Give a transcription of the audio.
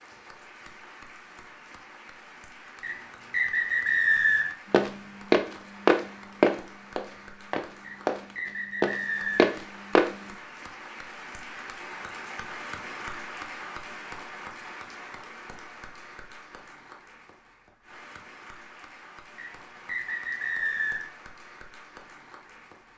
(no speech)